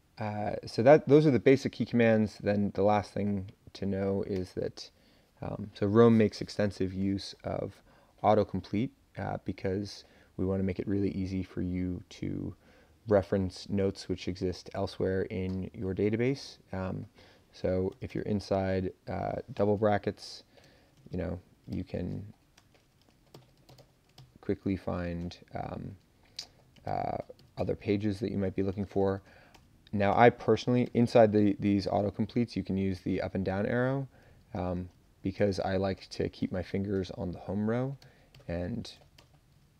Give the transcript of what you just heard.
So those are the basic key commands. Then the last thing to know is that so Roam makes extensive use of autocomplete because we want to make it really easy for you to reference notes which exist elsewhere in your database. So if you're inside double brackets, you can quickly find other pages that you might be looking for. Now, I personally, inside these autocompletes, you can use the up and down arrow because I like to keep my fingers on the home row, and